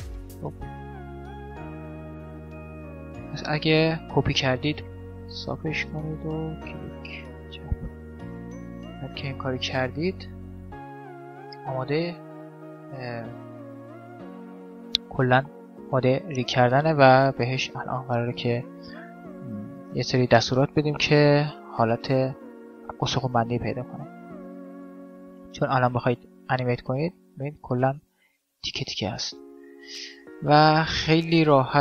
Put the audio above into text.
پس اگه کپی کردید صافش کنید و کلیک چپ. بعد که این کاری کردید آماده کلا آماده ری کردنه و بهش الان قراره که یه سری دستورات بدیم که حالت استخوان بندی پیدا کنه. چون الان بخواید انیمیت کنید ببین کلا تیکه تیکه هست و خیلی راحت